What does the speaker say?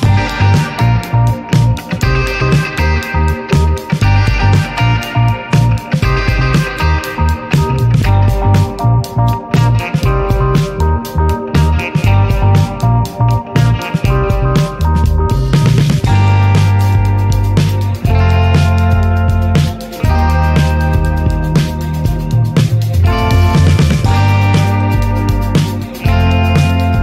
(no speech)